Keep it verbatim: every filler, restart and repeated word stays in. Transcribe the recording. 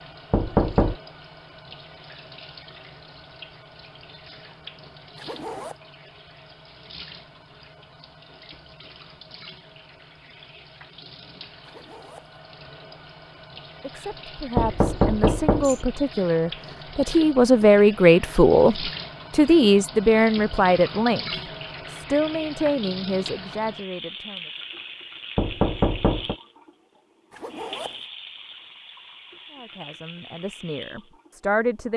Except perhaps in the single particular that he was a very great fool. To these the Baron replied at length, still maintaining his exaggerated tone of sarcasm and a sneer. Started to